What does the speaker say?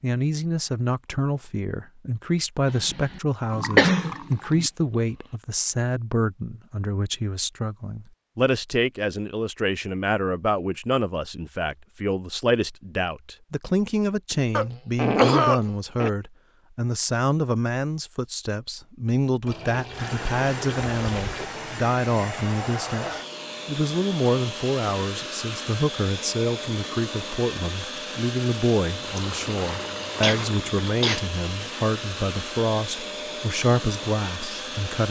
The uneasiness of nocturnal fear, increased by the spectral houses, increased the weight of the sad burden under which he was struggling. Let us take as an illustration a matter about which none of us, in fact, feel the slightest doubt. The clinking of a chain being undone was heard, and the sound of a man's footsteps, mingled with that of the pads of an animal, died off in the distance. It was little more than 4 hours since the hooker had sailed from the creek of Portland, leaving the boy on the shore. The rags which remained to him, hardened by the frost, were sharp as glass and cut